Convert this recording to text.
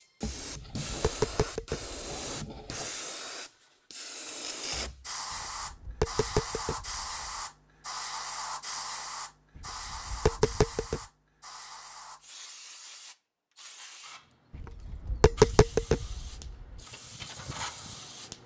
(no speech)